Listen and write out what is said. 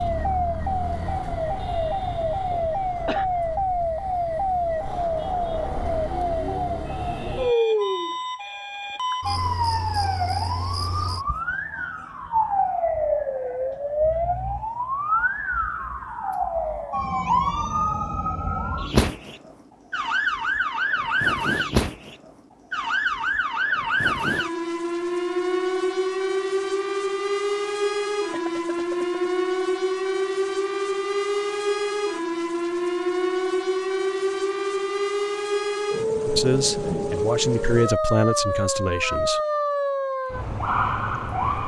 And watching the periods of planets and constellations.